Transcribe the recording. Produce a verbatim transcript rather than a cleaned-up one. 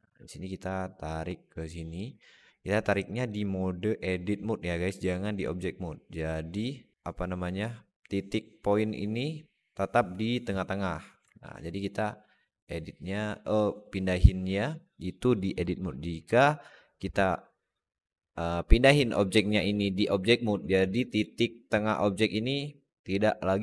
Di sini kita tarik ke sini. Kita tariknya di mode edit mode ya guys, jangan di object mode. Jadi apa namanya, titik poin ini tetap di tengah-tengah. Nah, jadi kita editnya, oh, pindahinnya itu di edit mode. Jika kita uh, pindahin objeknya ini di object mode, jadi titik tengah objek ini tidak lagi